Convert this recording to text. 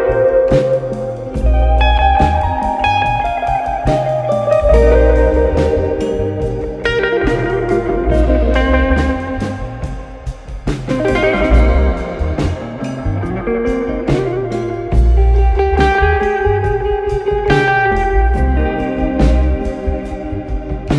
(no speech)